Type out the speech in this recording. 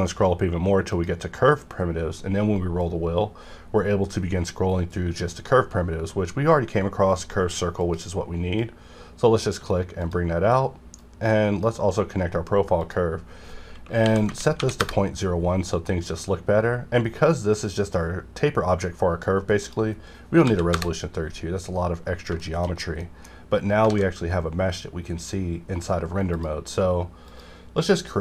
Scroll up even more until we get to curve primitives, and then when we roll the wheel, we're able to begin scrolling through just the curve primitives, which we already came across, curve circle, which is what we need. So let's just click and bring that out, and let's also connect our profile curve and set this to 0.01 so things just look better. And because this is just our taper object for our curve, basically, we don't need a resolution 32. That's a lot of extra geometry. But now we actually have a mesh that we can see inside of render mode. So let's just create